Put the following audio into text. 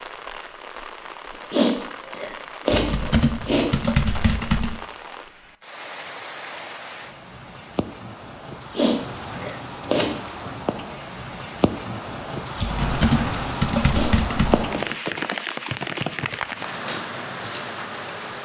(no speech)